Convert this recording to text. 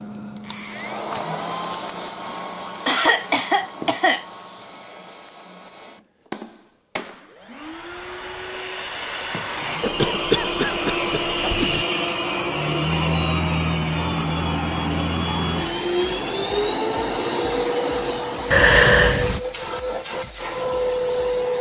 (no speech)